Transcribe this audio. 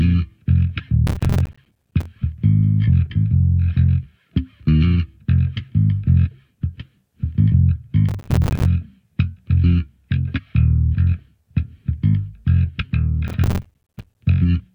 (no speech)